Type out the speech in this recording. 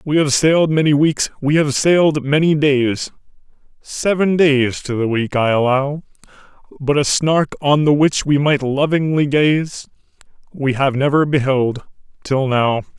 We have sailed many weeks, we have sailed many days. 7 days to the week, I allow, but a snark on the which we might lovingly gaze, we have never beheld till now.